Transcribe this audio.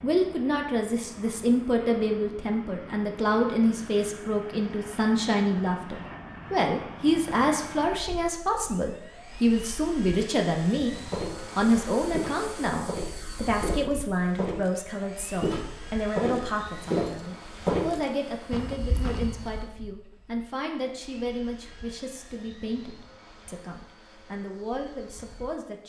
Will could not resist this imperturbable temper, and the cloud in his face broke into sunshiny laughter. Well, he is as flourishing as possible. He will soon be richer than me, on his own account now. The basket was lined with rose-colored silk, and there were little pockets on them. Suppose I get acquainted with her in spite of you, and find that she very much wishes to be painted. It's account, and the world will suppose that